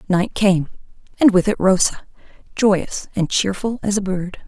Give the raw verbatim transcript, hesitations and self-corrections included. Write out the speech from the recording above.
Night came, and with it Rosa, joyous and cheerful as a bird.